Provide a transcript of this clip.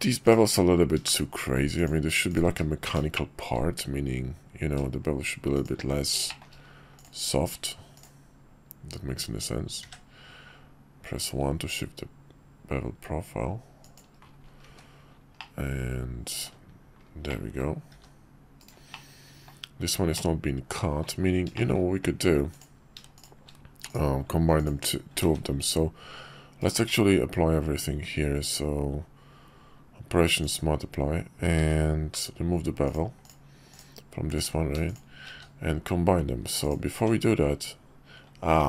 these bevels are a little bit too crazy. I mean, this should be like a mechanical part, meaning, you know, the bevel should be a little bit less soft. That makes any sense. Press 1 to shift the bevel profile. And there we go. This one is not being cut, meaning, you know what we could do? Combine them, two of them. So let's actually apply everything here. So operations multiply and remove the bevel from this one, right? And combine them. So before we do that,